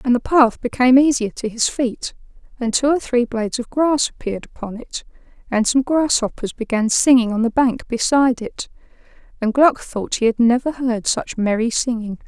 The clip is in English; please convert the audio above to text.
and the path became easier to his feet, and 2 or 3 blades of grass appeared upon it, and some grasshoppers began singing on the bank beside it, and Gluck thought he had never heard such merry singing.